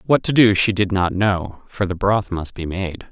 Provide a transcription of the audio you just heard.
What to do she did not know, for the broth must be made.